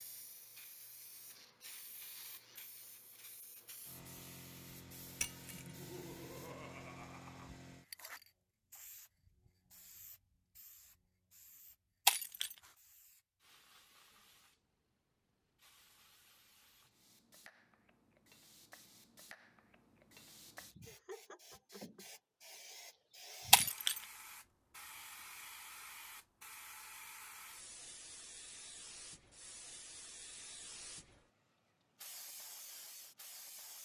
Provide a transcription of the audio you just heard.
(no speech)